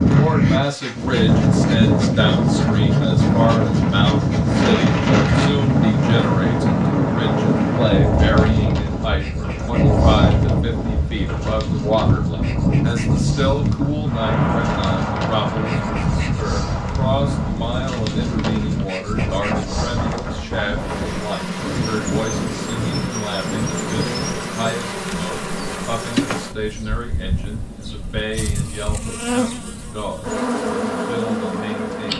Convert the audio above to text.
Or massive ridge extends downstream as far as Mountain City, but soon degenerates into a ridge of clay varying in height from 25 to 50 feet above the water level. As the still, cool night metropolis was disturbed, across the mile of intervening water darted tremulous shafts of light. Heard voices singing and laughing, filling the highest note, puffing the stationary engine, and the bay and yelp of dogs.